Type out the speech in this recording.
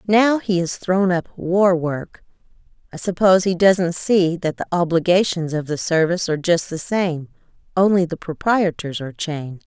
Now he has thrown up war work. I suppose he doesn't see that the obligations of the service are just the same, only the proprietors are changed.